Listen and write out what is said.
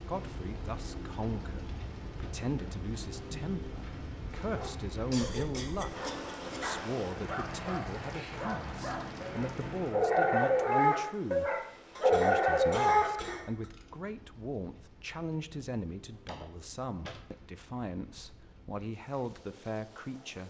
Godfrey, thus conquered, pretended to lose his temper, cursed his own ill luck, swore that the table had a cast, and that the balls did not run true, changed his mast, and with great warmth challenged his enemy to double the sum, defiance, while he held the fair creature